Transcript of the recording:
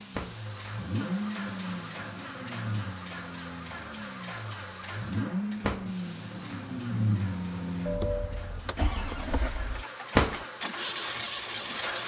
(no speech)